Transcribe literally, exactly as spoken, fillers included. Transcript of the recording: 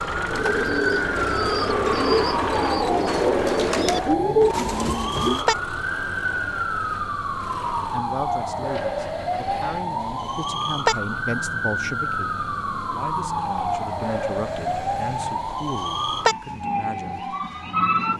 well-dressed ladies were carrying on a bitter campaign against the Bolsheviki. Why this calm should have been interrupted, Anne so coolly couldn't imagine.